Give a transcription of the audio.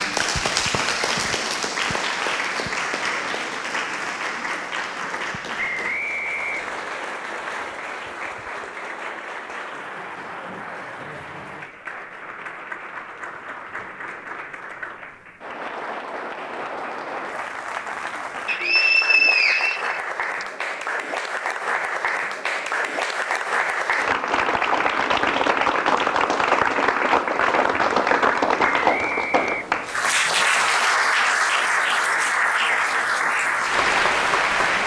(no speech)